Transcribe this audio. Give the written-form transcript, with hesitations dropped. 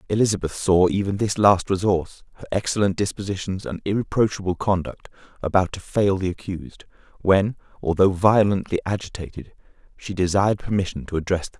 Elizabeth saw even this last resource, her excellent dispositions and irreproachable conduct, about to fail the accused, when, although violently agitated, she desired permission to address them.